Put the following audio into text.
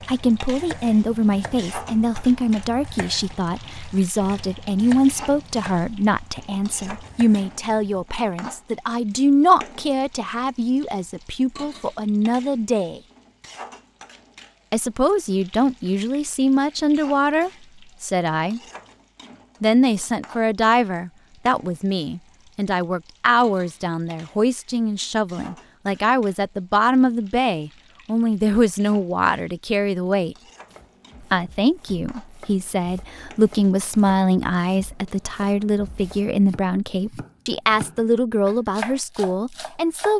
I can pull the end over my face and they'll think I'm a darky, she thought, resolved if anyone spoke to her not to answer. You may tell your parents that I do not care to have you as a pupil for another day. I suppose you don't usually see much underwater, said I. Then they sent for a diver. That was me, and I worked hours down there, hoisting and shoveling, like I was at the bottom of the bay, only there was no water to carry the weight. Thank you, he said, looking with smiling eyes at the tired little figure in the brown cape. She asked the little girl about her school, and so